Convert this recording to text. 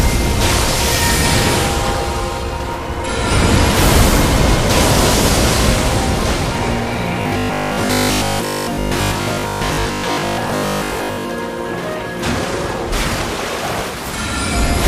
(no speech)